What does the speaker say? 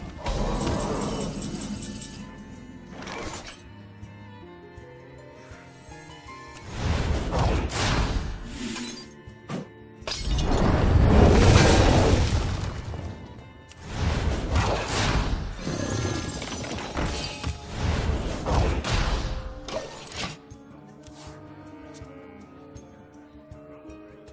(no speech)